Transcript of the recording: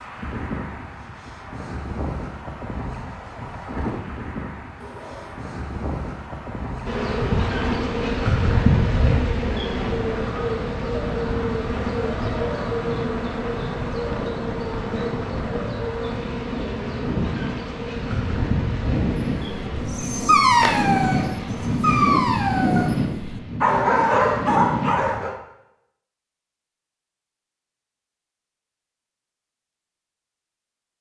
(no speech)